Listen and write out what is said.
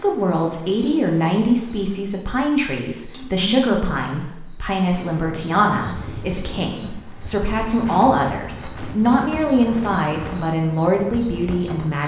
The world's 80 or 90 species of pine trees, the sugar pine, Pinus lambertiana, is king, surpassing all others, not merely in size, but in lordly beauty and majesty.